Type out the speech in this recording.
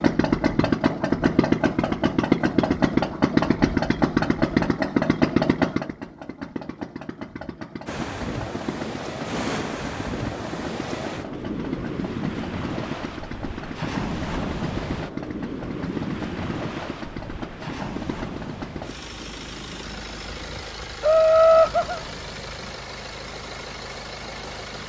(no speech)